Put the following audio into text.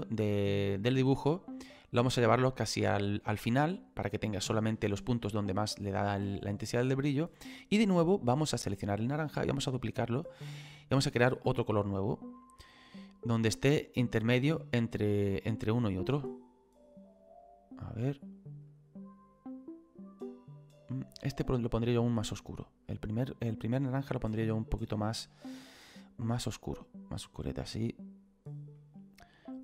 del dibujo vamos a llevarlo casi al final para que tenga solamente los puntos donde más le da la intensidad del brillo. Y de nuevo vamos a seleccionar el naranja y vamos a duplicarlo y vamos a crear otro color nuevo donde esté intermedio entre uno y otro. A ver, este lo pondría yo aún más oscuro. El primer naranja lo pondría yo un poquito más oscuro, más oscureta así.